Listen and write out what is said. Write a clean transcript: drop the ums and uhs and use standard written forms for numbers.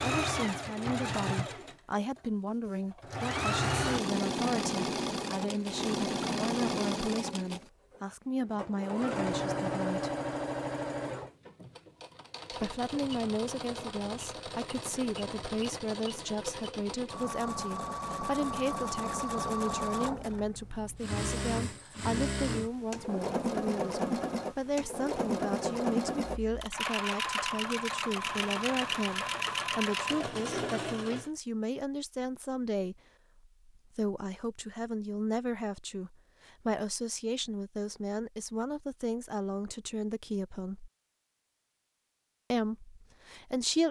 Ever since finding the body, I had been wondering what I should say when authority, either in the shape of a coroner or a policeman, asked me about my own adventures that night. By flattening my nose against the glass, I could see that the place where those chaps had waited was empty, but in case the taxi was only turning and meant to pass the house again, I lit the room once more for the music. But there's something about you makes me feel as if I'd like to tell you the truth whenever I can. And the truth is that for reasons you may understand someday, though I hope to heaven you'll never have to, my association with those men is one of the things I long to turn the key upon. And she'll